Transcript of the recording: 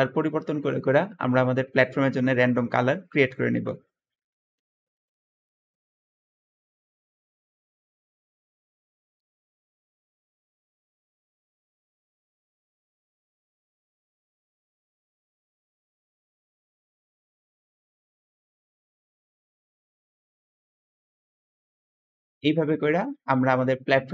আর পরিবর্তন করে করে আমরা আমাদের প্ল্যাটফর্মের জন্য র্যান্ডম কালার ক্রিয়েট করে নিব। এইভাবে করে আমরা আমাদের প্ল্যাটফর্ম